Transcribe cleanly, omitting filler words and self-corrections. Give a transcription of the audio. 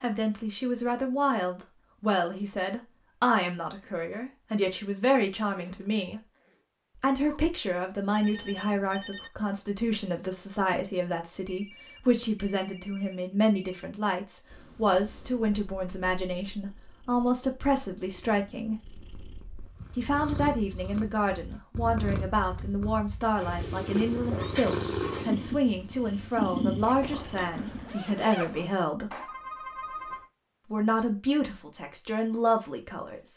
Evidently she was rather wild. "Well," he said, "I am not a courier, and yet she was very charming to me." And her picture of the minutely hierarchical constitution of the society of that city, which she presented to him in many different lights, was, to Winterbourne's imagination, almost oppressively striking. He found her that evening in the garden, wandering about in the warm starlight like an indolent sylph, and swinging to and fro the largest fan he had ever beheld. Were not a beautiful texture and lovely colors,